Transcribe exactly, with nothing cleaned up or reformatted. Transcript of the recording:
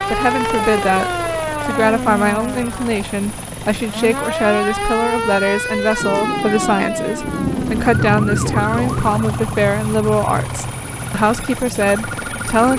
but heaven forbid that, to gratify my own inclination, I should shake or shatter this pillar of letters and vessel for the sciences, and cut down this towering palm of the fair and liberal arts. The housekeeper said, "Tell